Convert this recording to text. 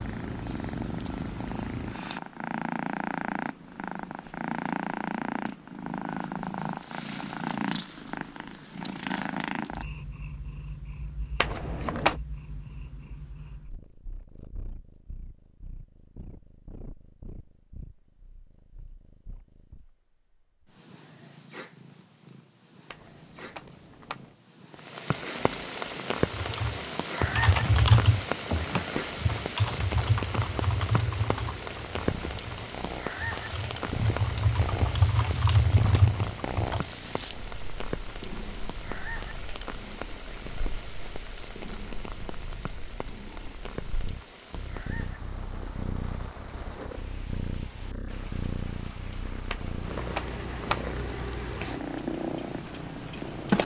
(no speech)